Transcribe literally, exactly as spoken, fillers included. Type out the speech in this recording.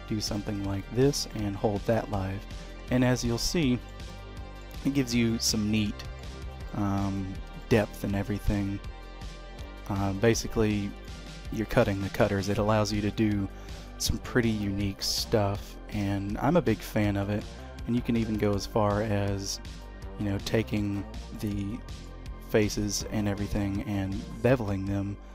do something like this and hold that live. And as you'll see, it gives you some neat um, depth and everything. Uh, basically, you're cutting the cutters. It allows you to do some pretty unique stuff, and I'm a big fan of it. And you can even go as far as, you know, taking the faces and everything and beveling them